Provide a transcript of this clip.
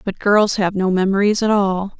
but girls have no memories at all.